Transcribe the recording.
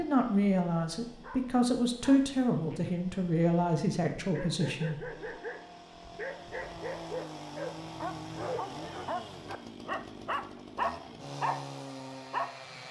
did not realise it because it was too terrible to him to realise his actual position.